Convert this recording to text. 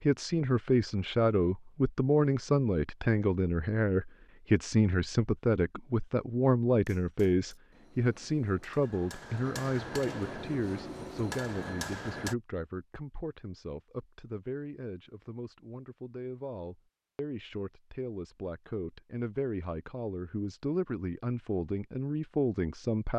He had seen her face in shadow, with the morning sunlight tangled in her hair. He had seen her sympathetic, with that warm light in her face. He had seen her troubled, and her eyes bright with tears. So gallantly did Mr. Hoopdriver comport himself up to the very edge of the most wonderful day of all. A very short, tailless black coat, and a very high collar, who was deliberately unfolding and refolding some